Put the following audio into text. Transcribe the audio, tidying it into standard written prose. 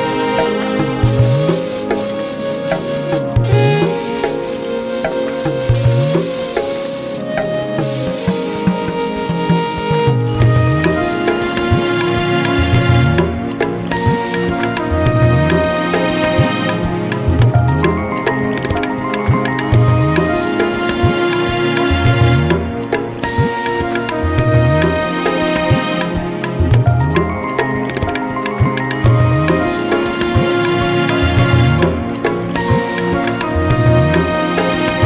(no speech)